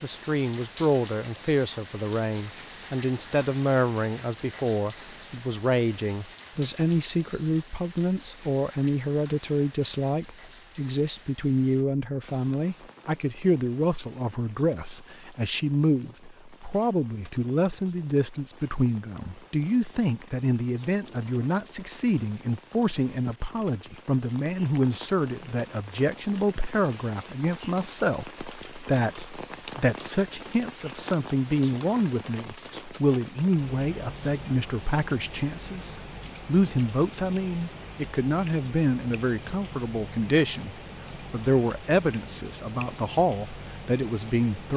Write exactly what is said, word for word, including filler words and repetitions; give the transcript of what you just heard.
The stream was broader and fiercer for the rain, and instead of murmuring as before, it was raging. Does any secret repugnance, or any hereditary dislike, exist between you and her family? I could hear the rustle of her dress as she moved, probably to lessen the distance between them. Do you think that in the event of your not succeeding in forcing an apology from the man who inserted that objectionable paragraph against myself, that that such hints of something being wrong with me will in any way affect Mister Packard's chances? Lose him votes, I mean? It could not have been in a very comfortable condition, but there were evidences about the hall that it was being